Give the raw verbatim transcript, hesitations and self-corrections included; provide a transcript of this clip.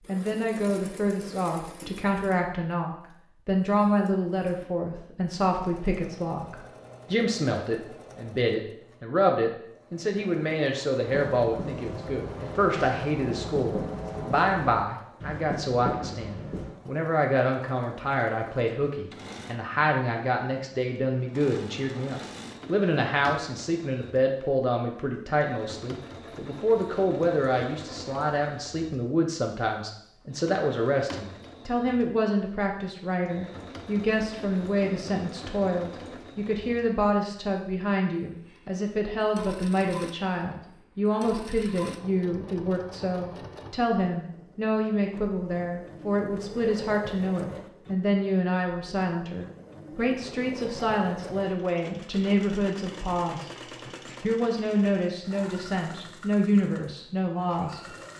and then I go the furthest off to counteract a knock, then draw my little letter forth and softly pick its lock. Jim smelt it, and bit it, and rubbed it, and said he would manage so the hairball would think it was good. At first I hated the schoolwork. By and by, I got so I could stand it. Whenever I got uncommon tired, I played hooky, and the hiding I got next day done me good and cheered me up. Living in a house and sleeping in a bed pulled on me pretty tight mostly, but before the cold weather I used to slide out and sleep in the woods sometimes, and so that was a rest to me. Tell him it wasn't a practiced writer. You guessed from the way the sentence toiled. You could hear the bodice tug behind you, as if it held but the might of a child. You almost pitied it, you who worked so. Tell him, no, you may quibble there, for it would split his heart to know it, and then you and I were silenter. Great streets of silence led away to neighborhoods of pause. Here was no notice, no dissent, no universe, no laws.